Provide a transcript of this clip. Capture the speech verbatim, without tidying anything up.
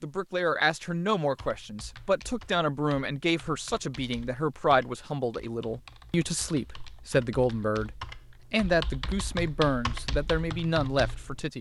The bricklayer asked her no more questions, but took down a broom and gave her such a beating that her pride was humbled a little. "You to sleep," said the golden bird, "and that the goose may burn, so that there may be none left for Titty."